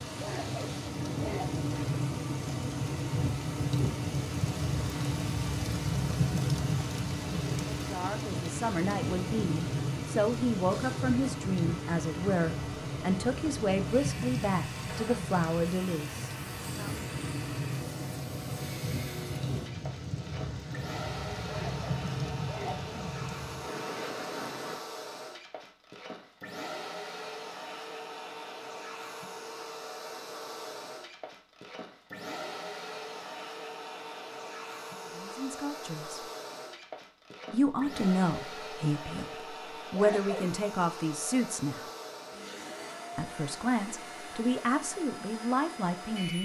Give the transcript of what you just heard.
Dark as the summer night would be, so he woke up from his dream, as it were, and took his way briskly back to the Flower de Luce. Sculptures. You ought to know, he appealed, whether we can take off these suits now. At first glance, to be absolutely lifelike paintings